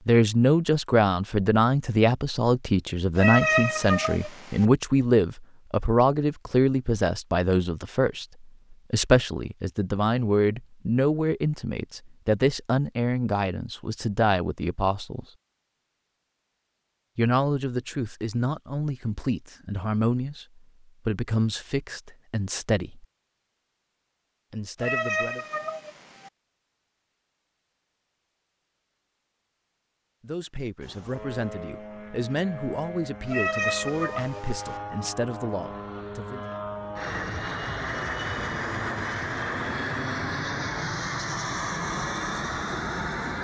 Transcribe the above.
There is no just ground for denying to the apostolic teachers of the 19th century in which we live a prerogative clearly possessed by those of the first, especially as the divine word nowhere intimates that this unerring guidance was to die with the apostles. Your knowledge of the truth is not only complete and harmonious, but it becomes fixed and steady. Instead of the bread of... Those papers have represented you as men who always appeal to the sword and pistol instead of the law.